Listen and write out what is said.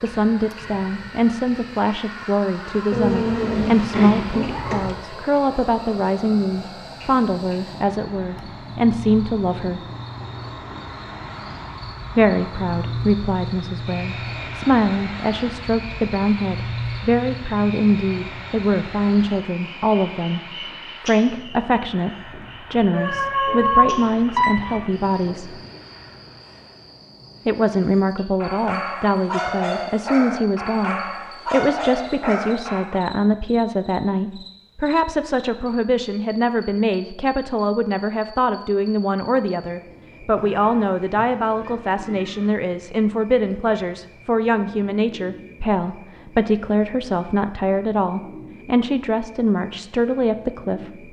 The sun dips down and sends a flash of glory to the zenith, and small pink clouds curl up about the rising moon, fondle her, as it were, and seem to love her. "Very proud," replied Mrs. Ware, smiling as she stroked the brown head. "Very proud indeed. They were fine children, all of them. Frank, affectionate, generous, with bright minds and healthy bodies." "It wasn't remarkable at all," Dolly declared as soon as he was gone. "It was just because you said that on the piazza that night. Perhaps if such a prohibition had never been made, Capitola would never have thought of doing the one or the other. But we all know the diabolical fascination there is in forbidden pleasures for young human nature." Pale, but declared herself not tired at all, and she dressed and marched sturdily up the cliff,